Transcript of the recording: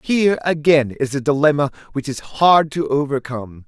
Here again is a dilemma which is hard to overcome.